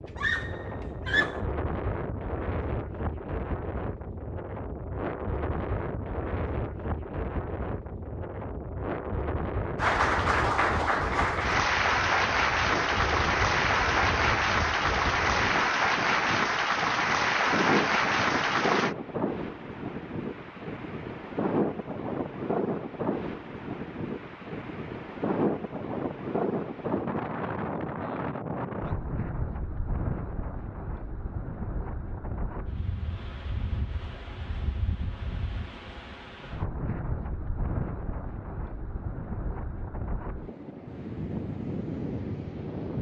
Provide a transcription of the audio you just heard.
(no speech)